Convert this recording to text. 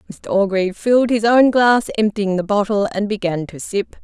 Mr. Augrey filled his own glass, emptying the bottle, and began to sip.